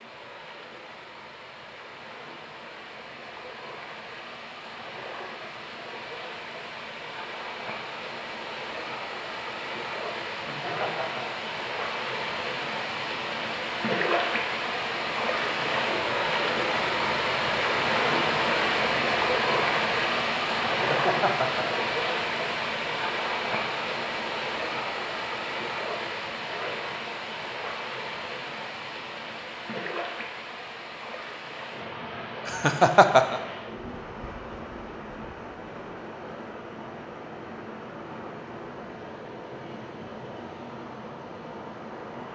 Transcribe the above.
(no speech)